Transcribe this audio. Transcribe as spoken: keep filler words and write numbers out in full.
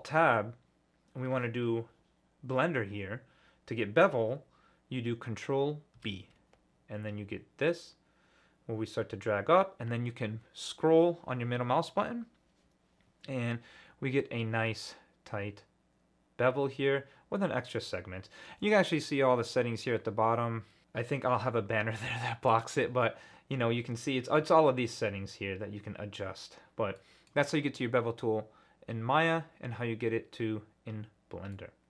tab and we want to do Blender here, to get bevel, you do Control B. And then you get this, where we start to drag up, and then you can scroll on your middle mouse button, and we get a nice tight bevel here with an extra segment. You can actually see all the settings here at the bottom. I think I'll have a banner there that blocks it, but you know, you can see it's, it's all of these settings here that you can adjust. But that's how you get to your bevel tool in Maya and how you get it to in Blender.